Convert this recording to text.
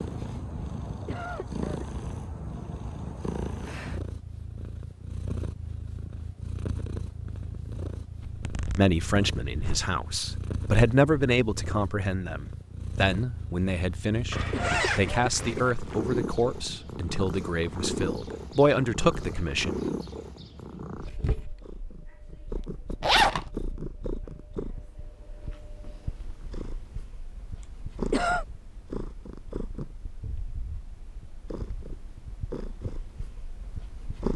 Many Frenchmen in his house, but had never been able to comprehend them. Then, when they had finished, they cast the earth over the corpse until the grave was filled. Boy undertook the commission.